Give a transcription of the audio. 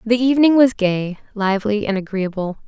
The evening was gay, lively, and agreeable.